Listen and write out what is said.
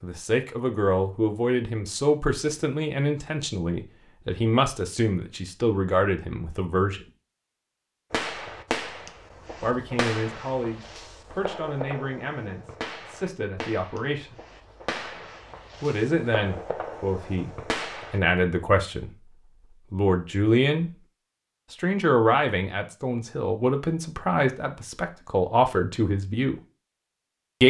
for the sake of a girl who avoided him so persistently and intentionally that he must assume that she still regarded him with aversion. Barbicane and his colleagues, perched on a neighboring eminence, assisted at the operation. "What is it then?" quoth he, and added the question. "Lord Julian?" A stranger arriving at Stones Hill would have been surprised at the spectacle offered to his view.